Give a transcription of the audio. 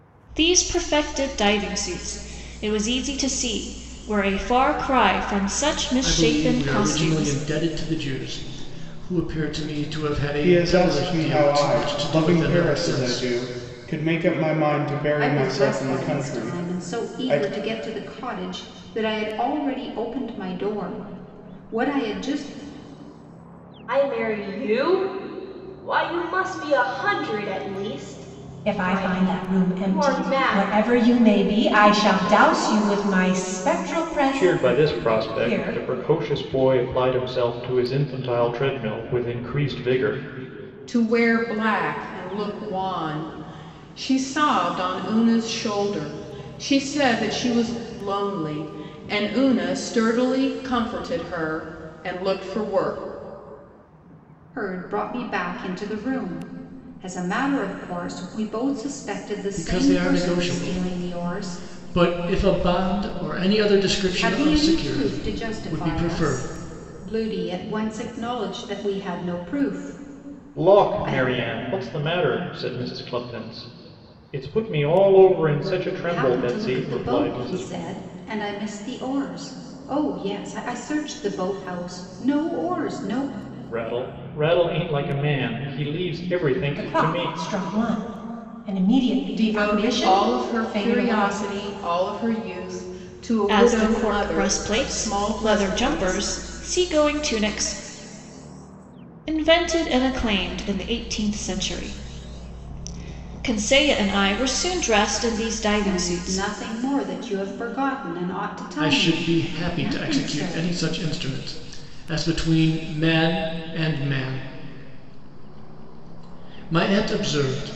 These perfected diving suits, it was easy to see, were a far cry from such misshapen costumes. I believe we are indebted to the Jews, who appear to me to have had a... He has asked me how I, loving Paris as I do, could make up my mind to bury myself in the country. And so eager to get to the cottage that I had already opened my door. What I had just... I marry you? Why, you must be 100 at least. If I find that room empty, whatever you may be, I shall douse you with my spectral presence. Cheered by this prospect, the precocious boy applied himself to his infantile treadmill with increased vigor. To wear black and look wan. She sobbed on Una's shoulder. She said that she was lonely, and Una sturdily comforted her and looked for work. Herd brought me back into the room. As a matter of course, we both suspected the same person was stealing the oars. But if a bond or any other description of security would be preferred. Ludi at once acknowledged that we had no proof. Look, Marianne, what's the matter? Said Mrs. Clumpkins. It's put me all over in such a tremble, Betsy, replied Mrs. He said, and I missed the oars. Oh, yes, I searched the boathouse. No oars, no... Rattle ain't like a man. He leaves everything to me. Struck one, and immediately devoted all of her curiosity, all of her youth, to a as the cork breastplates, small leather jumpers, seagoing tunics, invented and acclaimed in the 18th century. Conseil and I were soon dressed in these diving suits. Nothing more that you have forgotten and ought to tell me. I should be happy to execute any such instrument as between man and man. My aunt observed